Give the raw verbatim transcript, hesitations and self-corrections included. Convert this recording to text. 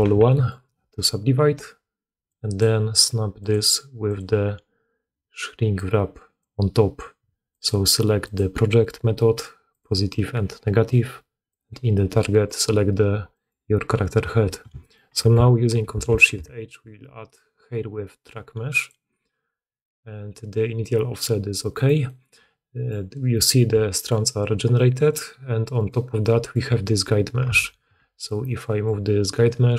one to subdivide, and then snap this with the shrink wrap on top. So select the project method, positive and negative, and in the target select the your character head. So now using control shift H we'll add hair with track mesh, and the initial offset is okay. Uh, you see the strands are generated, and on top of that we have this guide mesh. So if I move this guide mesh,